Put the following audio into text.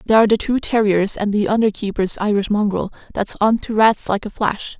There are the two terriers and the underkeeper's Irish mongrel that's onto rats like a flash.